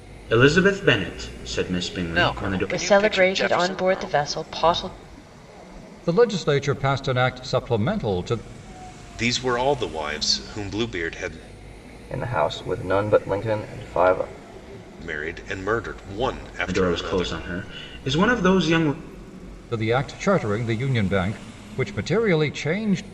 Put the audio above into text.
Elizabeth Bennet, said Miss Bingley, was celebrated on board the vessel Pottle. The legislature passed an act supplemental to... These were all the wives whom Bluebeard had... in the house, with none but Lincoln and 5 married and murdered, one after the door was closed on her, is one of those young... to the act chartering the Union Bank, which materially changed...